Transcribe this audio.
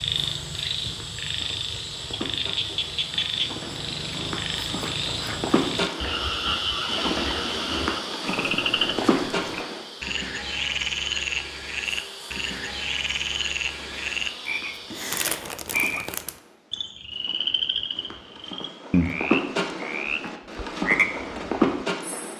(no speech)